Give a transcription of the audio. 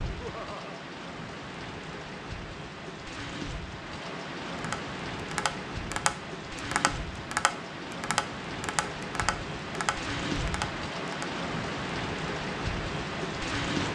(no speech)